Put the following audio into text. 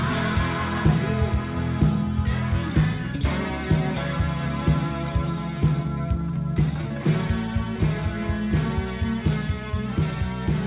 (no speech)